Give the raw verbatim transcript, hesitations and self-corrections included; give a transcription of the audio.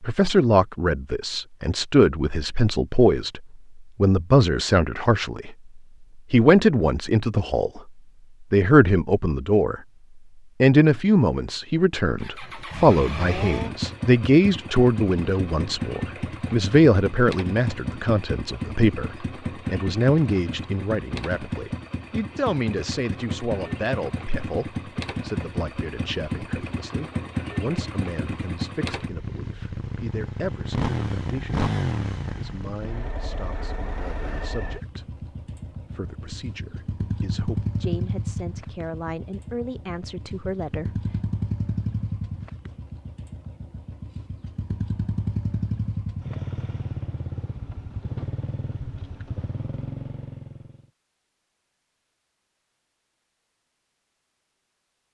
Professor Locke read this and stood with his pencil poised when the buzzer sounded harshly. He went at once into the hall. They heard him open the door, and in a few moments he returned, followed by Haynes. They gazed toward the window once more. Miss Vale had apparently mastered the contents of the paper, and was now engaged in writing rapidly. "You don't mean to say that you swallowed that old piffle," said the black-bearded chap incredulously. Once a man becomes fixed in a belief, be there ever so little temptation, his mind stops involving the subject. Further procedure is hope. Jane had sent Caroline an early answer to her letter.